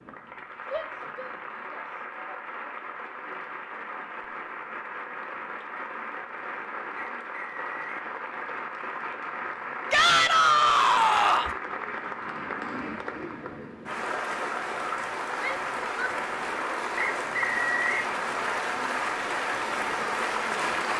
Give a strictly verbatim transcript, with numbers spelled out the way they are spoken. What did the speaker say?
(no speech)